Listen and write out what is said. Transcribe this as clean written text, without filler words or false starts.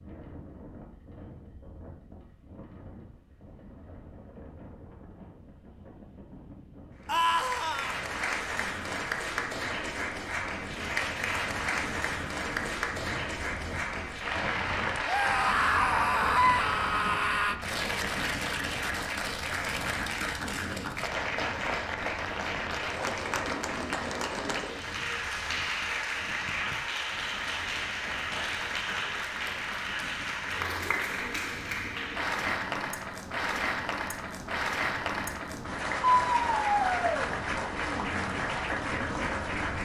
(no speech)